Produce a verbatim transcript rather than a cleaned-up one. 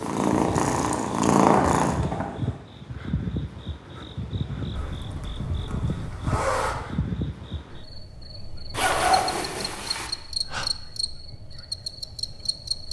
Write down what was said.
(no speech)